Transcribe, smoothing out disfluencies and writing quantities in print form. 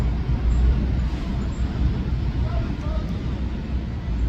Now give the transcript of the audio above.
(no speech)